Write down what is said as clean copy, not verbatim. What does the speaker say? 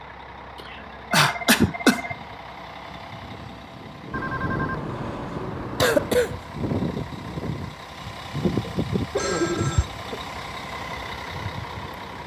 (no speech)